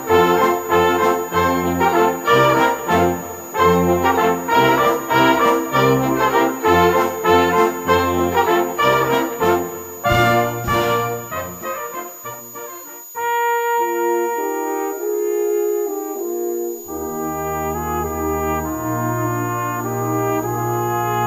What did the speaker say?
(no speech)